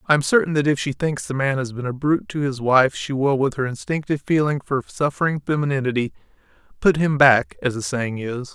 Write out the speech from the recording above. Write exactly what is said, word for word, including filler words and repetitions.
I'm certain that if she thinks the man has been a brute to his wife, she will, with her instinctive feeling for suffering femininity, put him back, as the saying is.